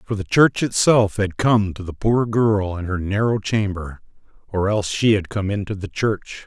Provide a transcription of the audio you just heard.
For the church itself had come to the poor girl in her narrow chamber, or else she had come into the church.